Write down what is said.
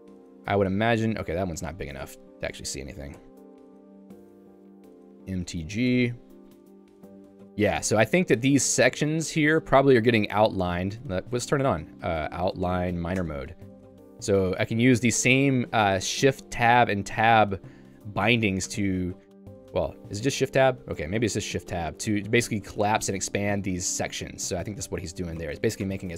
I would imagine... Okay, that one's not big enough to actually see anything. MTG. Yeah, so I think that these sections here probably are getting outlined. Let's turn it on. Outline miner mode. So I can use the same shift tab and tab bindings to... Well, is it just shift tab? Okay, maybe it's just shift tab to basically collapse and expand these sections. So I think that's what he's doing there. It's basically making